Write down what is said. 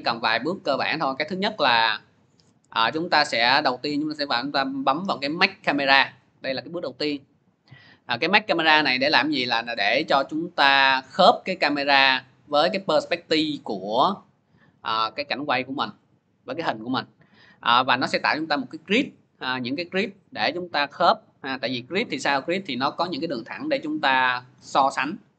Cần vài bước cơ bản thôi. Cái thứ nhất là chúng ta sẽ đầu tiên chúng ta bấm vào cái Mac Camera. Đây là cái bước đầu tiên. Cái Mac Camera này để làm gì, là để cho chúng ta khớp cái camera với cái perspective của cái cảnh quay của mình, với cái hình của mình, và nó sẽ tạo cho chúng ta một cái grid, những cái grid để chúng ta khớp. Tại vì grid thì sao? Grid thì nó có những cái đường thẳng để chúng ta so sánh,